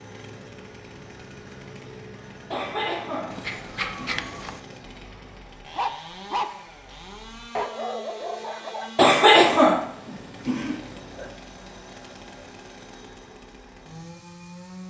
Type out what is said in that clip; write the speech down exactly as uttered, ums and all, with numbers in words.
(no speech)